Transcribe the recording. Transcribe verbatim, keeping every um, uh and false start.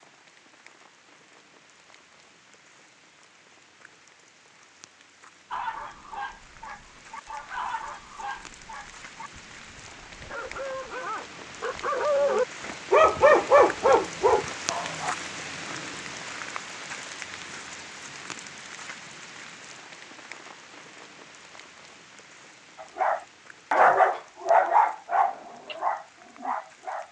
(no speech)